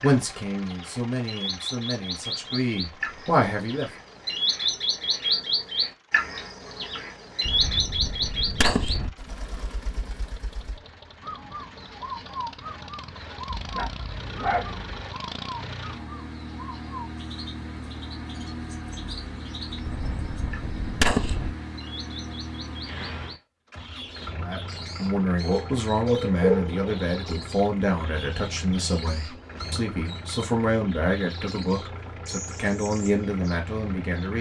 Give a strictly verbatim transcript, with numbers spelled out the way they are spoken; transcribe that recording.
Whence came you, so many and so many in such greed? Why have you left? I'm wondering what was wrong with the man in the other bed who had fallen down at a touch in the subway. Sleepy, so from my own bag I took a book, set the candle on the end of the mantel and began to read.